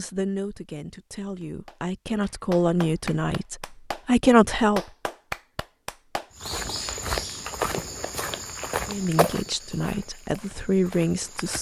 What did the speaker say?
the note again to tell you I cannot call on you tonight. I cannot help being engaged tonight at the 3 Rings to